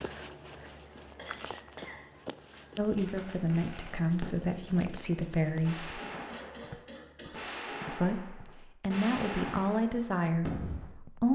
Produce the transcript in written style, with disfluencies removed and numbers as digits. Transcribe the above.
so eager for the night to come so that he might see the fairies. What? And that will be all I desire.